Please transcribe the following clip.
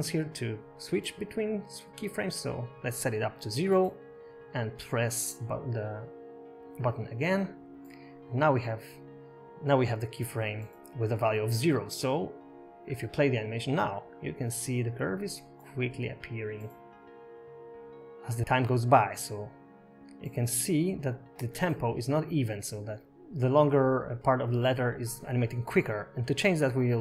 here to switch between keyframes, so let's set it up to 0 and press the button again. Now we have the keyframe with a value of 0. So if you play the animation now, you can see the curve is quickly appearing as the time goes by. So you can see that the tempo is not even, so that the longer part of the letter is animating quicker. And to change that, we will